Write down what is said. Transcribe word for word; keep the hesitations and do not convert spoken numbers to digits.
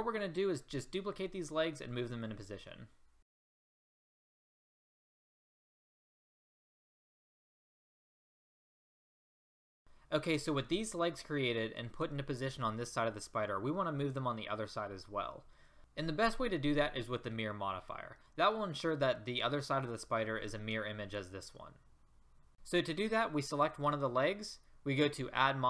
What we're going to do is just duplicate these legs and move them into position. Okay, so with these legs created and put into position on this side of the spider, we want to move them on the other side as well. And the best way to do that is with the mirror modifier. That will ensure that the other side of the spider is a mirror image as this one. So to do that, we select one of the legs, we go to Add